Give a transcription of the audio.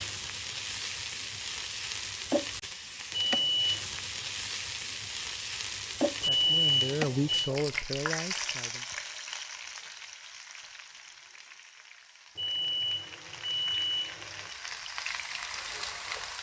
Here and there, a weak soul is paralyzed by them.